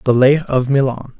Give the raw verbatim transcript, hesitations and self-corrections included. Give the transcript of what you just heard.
The Lay of Milan.